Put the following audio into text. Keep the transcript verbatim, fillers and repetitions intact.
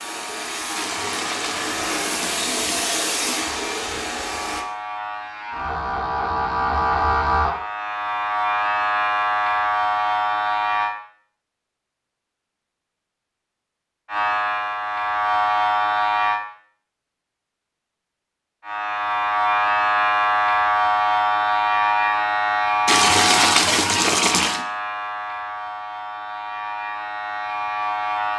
(no speech)